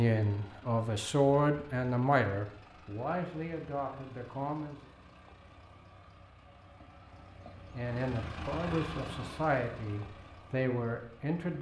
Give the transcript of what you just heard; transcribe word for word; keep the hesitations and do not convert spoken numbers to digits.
of a sword and a mitre, wisely adopted the commons, and in the progress of society, they were introduced